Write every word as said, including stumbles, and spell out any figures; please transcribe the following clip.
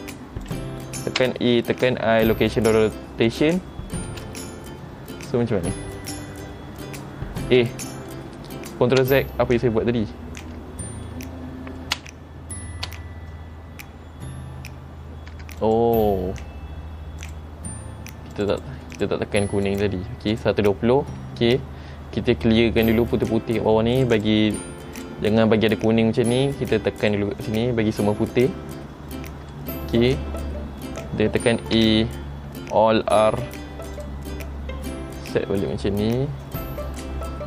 Tekan E, tekan I, location rotation. So macam mana? Eh, Ctrl Z, apa yang saya buat tadi? Oh, Kita tak Kita tak tekan kuning tadi. Okay, seratus dua puluh. Okay, kita clearkan dulu putih-putih kat bawah ni. Bagi Jangan bagi ada kuning macam ni. Kita tekan dulu kat sini, bagi semua putih. Okay, dia tekan A, All R, set balik macam ni.